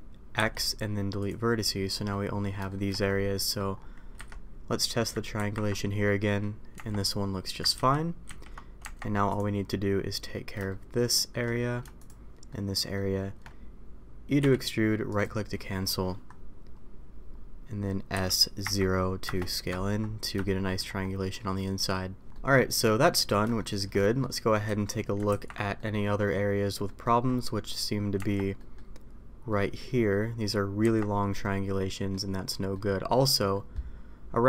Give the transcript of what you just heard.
X and then delete vertices, so now we only have these areas. So let's test the triangulation here again, and this one looks just fine. And now all we need to do is take care of this area and this area. E to extrude, right click to cancel, and then S0 to scale in to get a nice triangulation on the inside. Alright, so that's done, which is good. Let's go ahead and take a look at any other areas with problems, which seem to be right here. These are really long triangulations, and that's no good. Also,